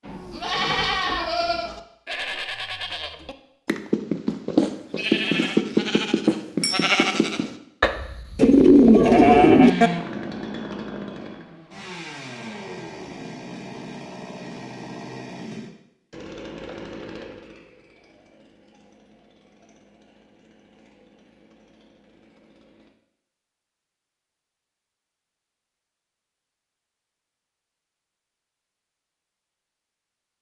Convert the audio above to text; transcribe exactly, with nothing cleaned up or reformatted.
(no speech)